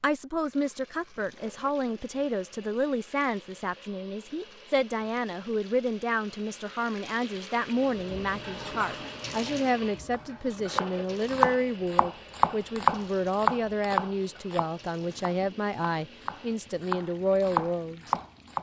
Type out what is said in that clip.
I suppose Mr. Cuthbert is hauling potatoes to the Lily Sands this afternoon, is he? Said Diana, who had ridden down to Mr. Harmon Andrews that morning in Matthew's cart. I should have an accepted position in the literary world, which would convert all the other avenues to wealth on which I have my eye instantly into royal roads.